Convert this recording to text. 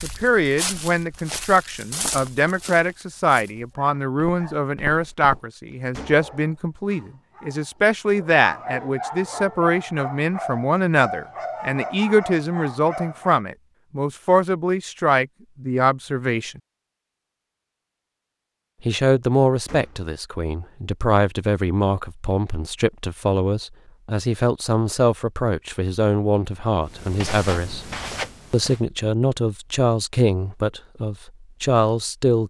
the period when the construction of democratic society upon the ruins of an aristocracy has just been completed, is especially that at which this separation of men from one another, and the egotism resulting from it, most forcibly strike the observation. He showed the more respect to this queen, deprived of every mark of pomp and stripped of followers, as he felt some self-reproach for his own want of heart and his avarice. The signature not of Charles King, but of Charles still